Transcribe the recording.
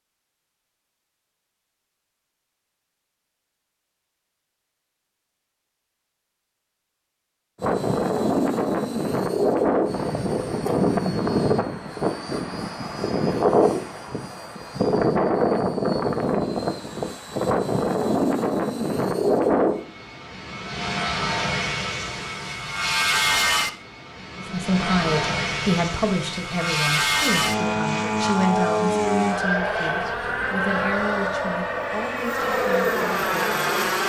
He had published it everywhere. She went out and threw him to her feet with an air which might almost have